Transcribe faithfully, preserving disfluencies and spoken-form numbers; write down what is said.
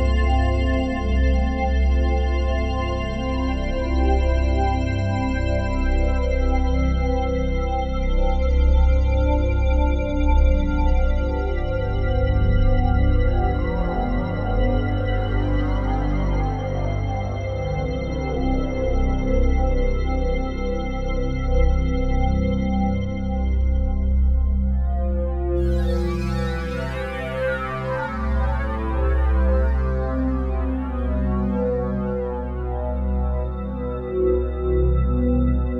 (no speech)